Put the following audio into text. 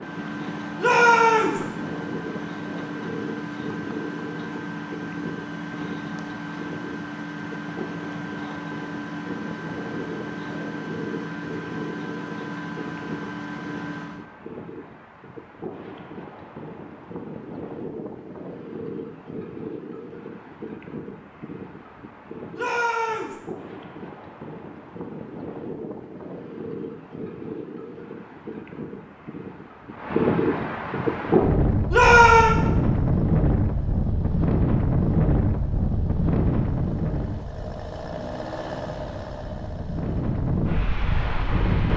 Load!